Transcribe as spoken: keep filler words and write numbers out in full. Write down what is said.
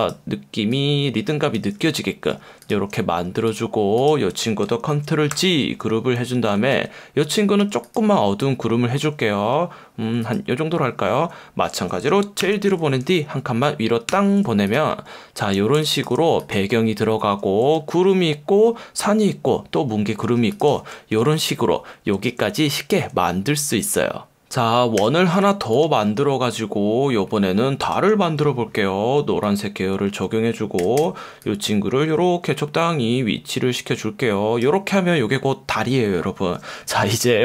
느낌이 리듬감이 느껴지게끔 이렇게 만들어주고, 이 친구도 컨트롤 G 그룹을 해준 다음에 이 친구는 조금만 어두운 그룹을 해줄게요. 음, 한 요 정도로 할까요? 마찬가지로 제일 뒤로 보낸 뒤 한 칸만 위로 땅 보내면, 자, 요런 식으로 배경이 들어가고 구름이 있고 산이 있고 또 뭉게 구름이 있고, 요런 식으로 여기까지 쉽게 만들 수 있어요. 자, 원을 하나 더 만들어 가지고 요번에는 달을 만들어 볼게요. 노란색 계열을 적용해 주고 요 친구를 요렇게 적당히 위치를 시켜 줄게요. 요렇게 하면 요게 곧 달이에요, 여러분. 자, 이제